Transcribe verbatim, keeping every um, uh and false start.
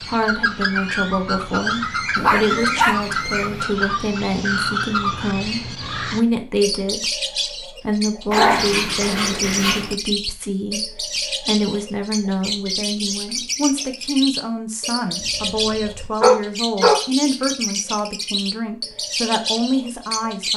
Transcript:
Hart had been in trouble before, but it was child's play to what they met in seeking a home. Win it they did, and the boy gave them into the deep sea, and it was never known whither he went. Once the king's own son, a boy of twelve years old, inadvertently saw the king drink, so that only his eyes